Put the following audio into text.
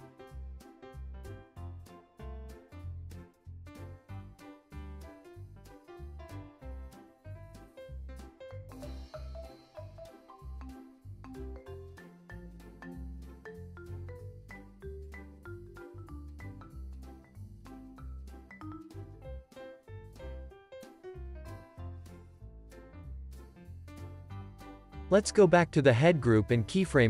Let's go back to the head group and keyframe